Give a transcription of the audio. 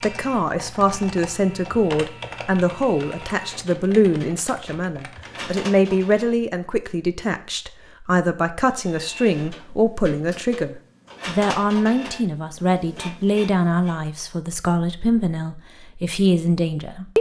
The car is fastened to a centre cord and the whole attached to the balloon in such a manner that it may be readily and quickly detached, either by cutting a string or pulling a trigger. There are 19 of us ready to lay down our lives for the Scarlet Pimpernel if he is in danger.